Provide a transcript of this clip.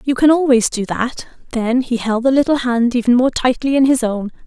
You can always do that. Then he held the little hand even more tightly in his own